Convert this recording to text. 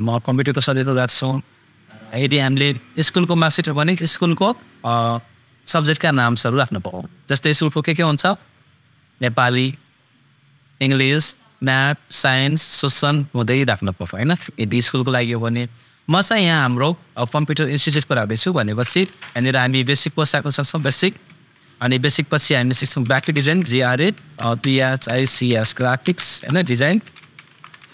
म कम्प्युटरको सब्जेक्ट गर्छु यदि हामीले स्कुलको मार्कसिट हो भने स्कुलको सब्जेक्टका नामहरू राख्न पाऊँ जस्तै स्कुलको के हुन्छ Nepali English math science social हुँदै राख्न पर्छ हैन यदि स्कुलको लागि हो भने म चाहिँ यहाँ हाम्रो कम्प्युटर इन्स्टिट्युटको राख्दैछु भनेपछि यहाँनिर हामी बेसिक कोर्स राख्न सक्छौँ बेसिक अनि बेसिक पछि हामी सिक्छौँ graphic design GRA PHICS graphics हैन डिजाइन